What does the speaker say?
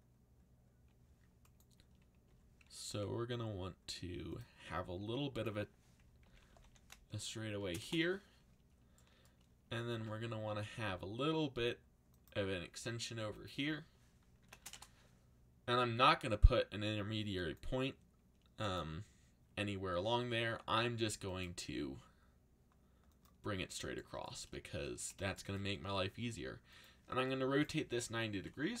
So we're going to want to have a little bit of a straightaway here. And then we're going to want to have a little bit of an extension over here. And I'm not going to put an intermediary point anywhere along there. I'm just going to bring it straight across because that's going to make my life easier. And I'm going to rotate this 90 degrees.